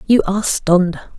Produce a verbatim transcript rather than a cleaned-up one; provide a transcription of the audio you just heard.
You are stunned.